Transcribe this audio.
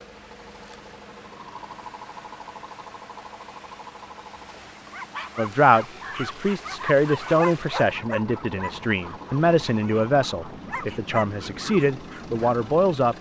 of drought, his priests carried the stone in procession and dipped it in a stream, and medicine into a vessel. If the charm has succeeded, the water boils up